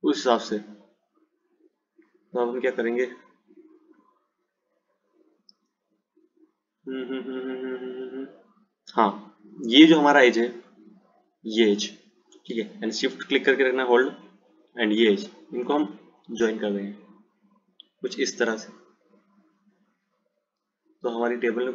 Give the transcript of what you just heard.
उस हिसाब से। तो अब हम क्या करेंगे, हाँ ये जो हमारा एज है ये एज, ठीक है, एंड शिफ्ट क्लिक करके रखना होल्ड, एंड ये एज, इनको हम ज्वाइन कर देंगे कुछ इस तरह से। तो हमारी टेबल